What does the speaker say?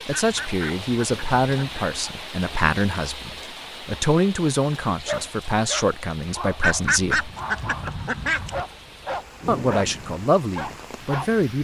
At such period, he was a pattern parson and a pattern husband, atoning to his own conscience for past shortcomings by present zeal. Not what I should call lovely, but very beautiful.